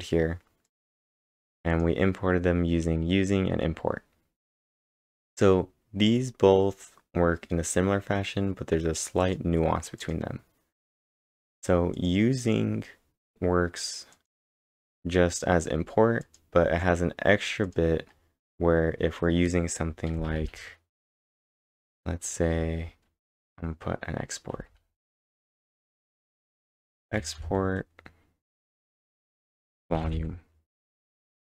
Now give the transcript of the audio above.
here, and we imported them using and import. So these both work in a similar fashion, but there's a slight nuance between them. So using works just as import, but it has an extra bit where if we're using something like, let's say, I'm gonna put an export. Export volume.